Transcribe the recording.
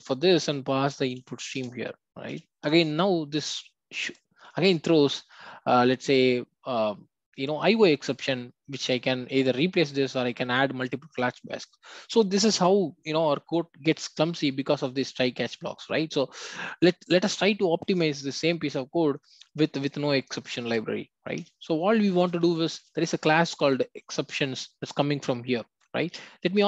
for this and pass the input stream here, right? Again, now this again throws, let's say, IO exception, which I can either replace this or I can add multiple classbacks. So this is how, our code gets clumsy because of these try catch blocks, right? So let us try to optimize the same piece of code with no exception library, right? So all we want to do is there is a class called exceptions that's coming from here, right? Let me